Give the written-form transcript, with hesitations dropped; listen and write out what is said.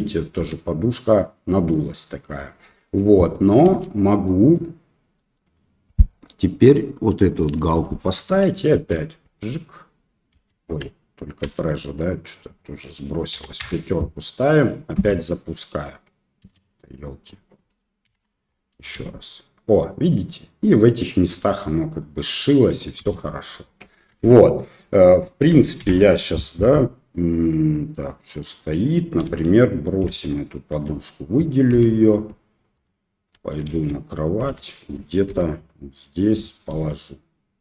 Видите, тоже подушка надулась такая. Вот, но могу теперь вот эту вот галку поставить и опять жик. Ой, только трэжа, да, что-то тоже сбросилось. Пятерку ставим, опять запускаю. Елки. Еще раз. О, видите? И в этих местах оно как бы сшилось, и все хорошо. Вот. В принципе, я сейчас, да, так, все стоит. Например, бросим эту подушку, выделю ее. Пойду на кровать, где-то здесь положу.